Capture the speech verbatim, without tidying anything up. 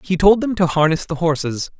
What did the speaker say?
He told them to harness the horses